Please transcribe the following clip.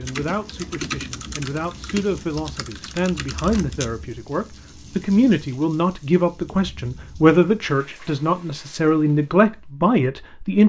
and without superstition and without pseudo-philosophy stands behind the therapeutic work, the community will not give up the question whether the Church does not necessarily neglect by it the